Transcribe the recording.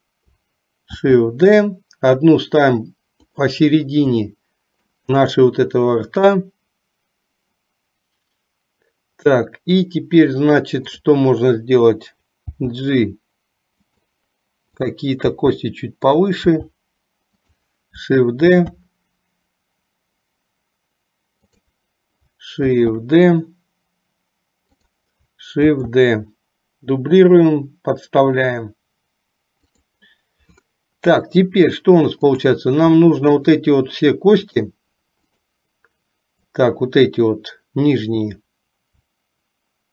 Shift-D. Одну ставим посередине нашей вот этого рта. Так, и теперь, значит, что можно сделать? G. Какие-то кости чуть повыше. Shift-D. Shift-D. Shift-D. Дублируем, подставляем. Так, теперь что у нас получается? Нам нужно вот эти вот все кости. Так, вот эти вот нижние.